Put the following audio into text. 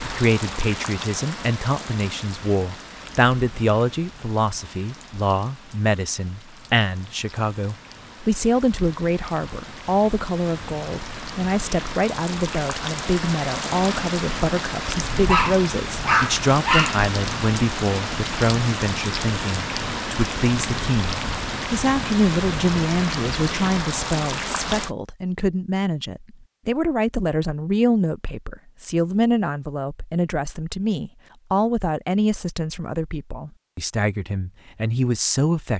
created patriotism and taught the nation's war, founded theology, philosophy, law, medicine, and Chicago. We sailed into a great harbor, all the color of gold, and I stepped right out of the boat on a big meadow, all covered with buttercups as big as roses. Each drop of an eyelid when before the throne he ventured thinking would please the king. This afternoon little Jimmy Andrews was trying to spell speckled and couldn't manage it. They were to write the letters on real notepaper, seal them in an envelope, and address them to me, all without any assistance from other people. He staggered him, and he was so affected